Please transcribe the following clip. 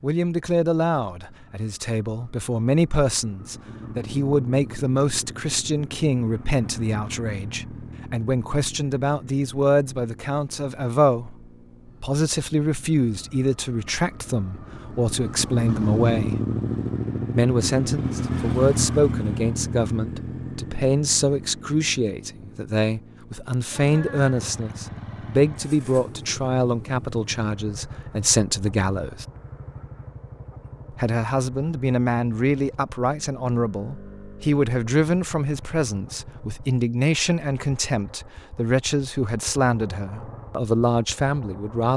William declared aloud at his table before many persons that he would make the most Christian king repent the outrage, and when questioned about these words by the Count of Avaux, positively refused either to retract them or to explain them away. Men were sentenced for words spoken against the government to pains so excruciating that they, with unfeigned earnestness, begged to be brought to trial on capital charges and sent to the gallows. Had her husband been a man really upright and honourable, he would have driven from his presence, with indignation and contempt, the wretches who had slandered her. Of a large family would rather